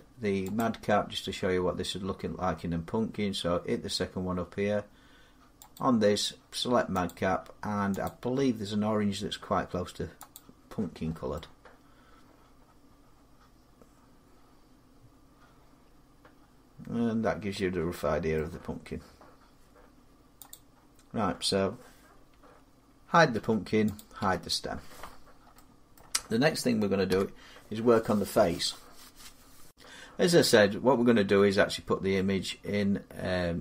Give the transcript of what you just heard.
the Madcap just to show you what this is looking like in Pumpkin. So hit the second one up here. On this, select Madcap, and I believe there's an orange that's quite close to pumpkin coloured. And that gives you the rough idea of the pumpkin. Right, so hide the pumpkin, hide the stem. The next thing we're going to do is work on the face. As I said, what we're going to do is actually put the image in